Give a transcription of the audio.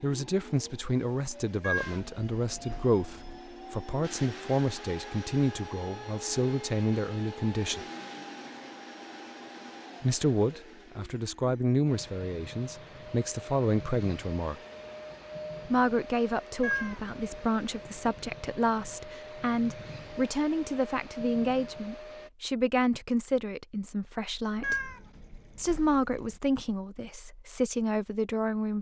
There is a difference between arrested development and arrested growth, for parts in the former state continue to grow while still retaining their early condition. Mr. Wood, after describing numerous variations, makes the following pregnant remark. Margaret gave up talking about this branch of the subject at last, and, returning to the fact of the engagement, she began to consider it in some fresh light. Just as Margaret was thinking all this, sitting over the drawing-room